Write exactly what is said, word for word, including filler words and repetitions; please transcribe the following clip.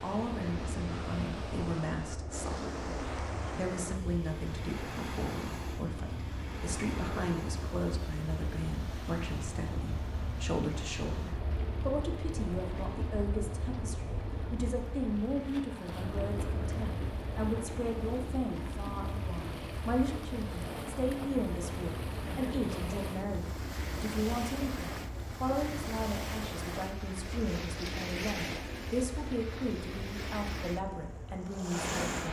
All around us and behind, they were massed solidly. There was simply nothing to do but go forward or fight. The street behind was closed by another band, marching steadily, shoulder to shoulder. But what a pity you have not the ogre's tapestry, which is a thing more beautiful than words can tell, and would spread your fame far and wide. My little children, stay here in this wood, and eat and drink merrily. If you want anything, follow this line of ashes which I have been strewing as we carry along. This will be a clue to lead you out of the labyrinth and bring you safely.